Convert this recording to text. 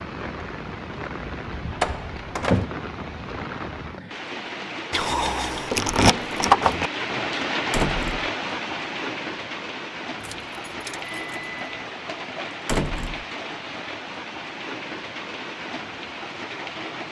(no speech)